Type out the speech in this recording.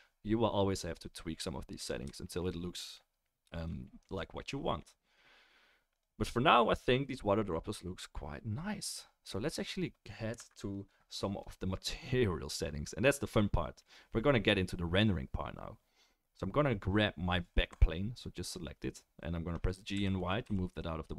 you will always have to tweak some of these settings until it looks like what you want. But for now, I think these water droplets looks quite nice. So let's actually head to some of the material settings, and that's the fun part. We're gonna get into the rendering part now. So I'm gonna grab my backplane, so just select it, and I'm gonna press G and Y to move that out of the